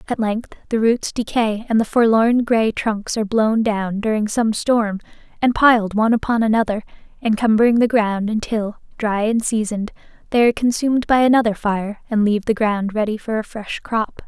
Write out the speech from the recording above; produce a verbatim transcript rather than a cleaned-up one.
At length, the roots decay and the forlorn gray trunks are blown down during some storm and piled one upon another, encumbering the ground until, dry and seasoned, they are consumed by another fire and leave the ground ready for a fresh crop.